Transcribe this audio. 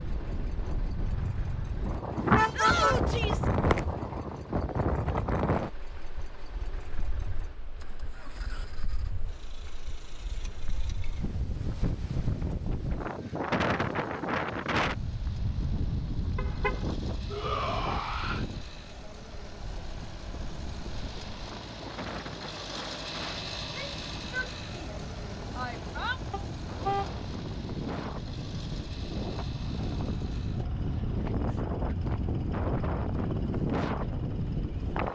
Oh, jeez!